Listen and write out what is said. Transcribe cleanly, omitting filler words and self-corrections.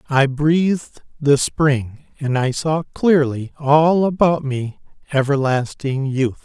I breathed the spring, and I saw clearly all about me everlasting youth.